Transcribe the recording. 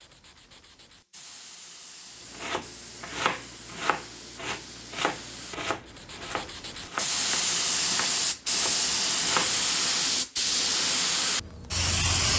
(no speech)